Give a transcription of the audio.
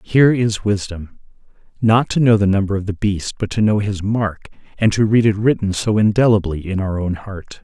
Here is wisdom, not to know the number of the beast, but to know his mark, and to read it written so indelibly in our own heart.